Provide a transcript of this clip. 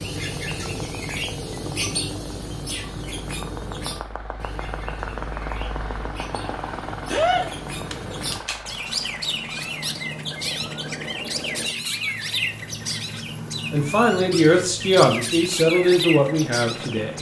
And finally, the Earth's geography settled into what we have today.